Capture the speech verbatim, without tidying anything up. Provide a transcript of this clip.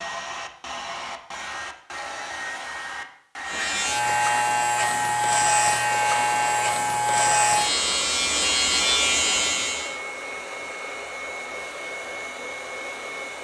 (no speech)